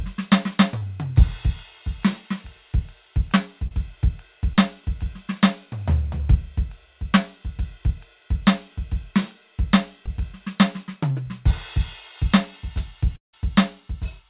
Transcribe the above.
(no speech)